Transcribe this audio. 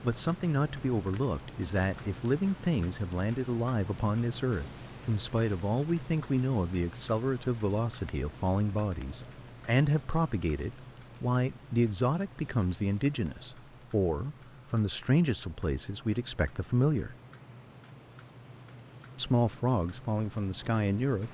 But something not to be overlooked is that if living things have landed alive upon this earth, in spite of all we think we know of the accelerative velocity of falling bodies, and have propagated, why, the exotic becomes the indigenous, or, from the strangest of places, we'd expect the familiar. Small frogs falling from the sky in Europe